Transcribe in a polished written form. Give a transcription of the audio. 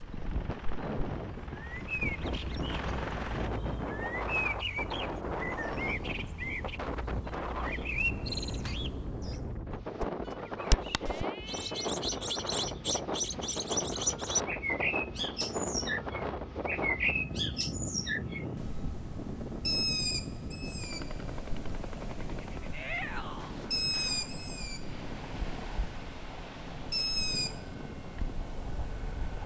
(no speech)